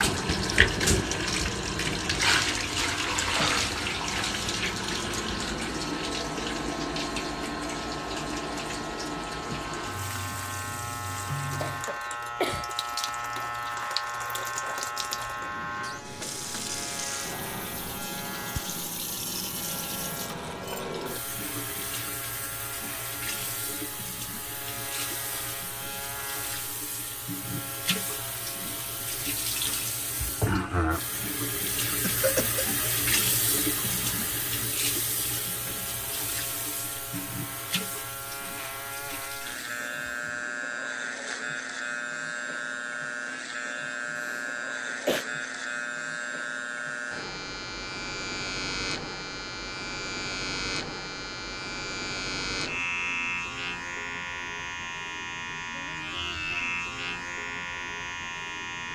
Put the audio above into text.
(no speech)